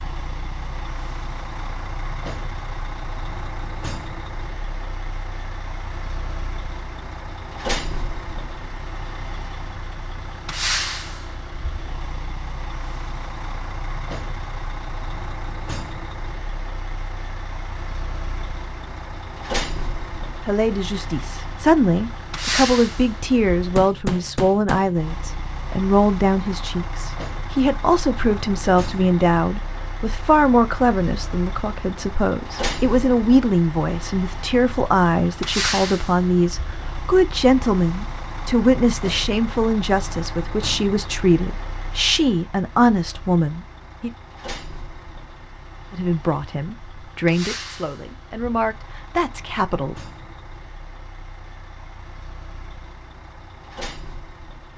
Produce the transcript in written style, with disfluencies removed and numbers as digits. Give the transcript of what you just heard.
Palais de Justice. Suddenly, a couple of big tears welled from his swollen eyelids and rolled down his cheeks. He had also proved himself to be endowed with far more cleverness than Lecoq had supposed. It was in a wheedling voice and with tearful eyes that she called upon these good gentlemen to witness the shameful injustice with which she was treated. She, an honest woman. He that had been brought him, drained it slowly, and remarked, "That's capital."